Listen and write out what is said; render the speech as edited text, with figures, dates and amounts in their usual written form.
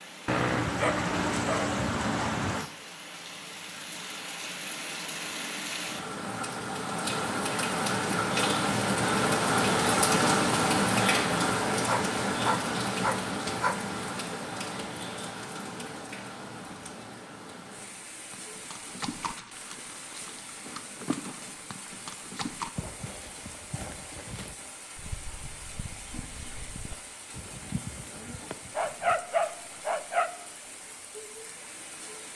(no speech)